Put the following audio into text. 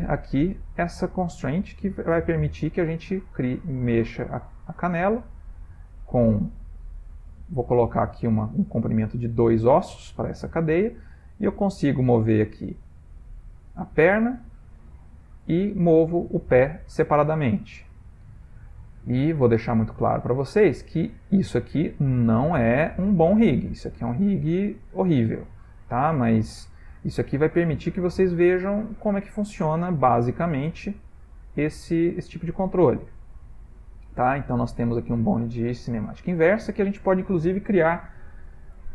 aqui essa constraint que vai permitir que a gente mexa a canela vou colocar aqui um comprimento de 2 ossos para essa cadeia, e eu consigo mover aqui a perna e movo o pé separadamente. E vou deixar muito claro para vocês que isso aqui não é um bom rig, isso aqui é um rig horrível, tá? Mas isso aqui vai permitir que vocês vejam como é que funciona basicamente esse tipo de controle. Tá? Então nós temos aqui um bond de cinemática inversa que a gente pode inclusive criar